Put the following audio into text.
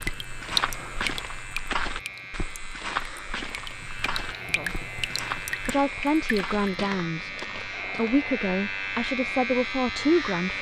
But I've plenty of grand gowns. A week ago, I should have said there were far too grand